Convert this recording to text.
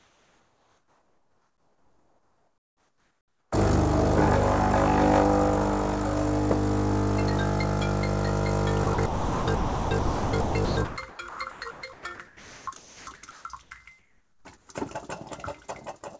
(no speech)